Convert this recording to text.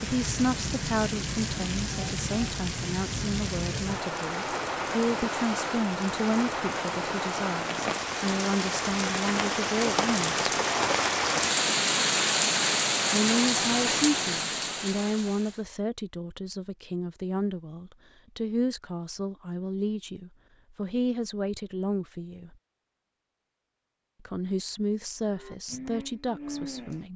If he snuffs the powders and tones, at the same time pronouncing the word Matador, he will be transformed into any creature that he desires, and will understand the language of all animals. My name is Hyacinthia, and I am one of the 30 daughters of a king of the underworld, to whose castle I will lead you, for he has waited long for you. On whose smooth surface 30 ducks were swimming.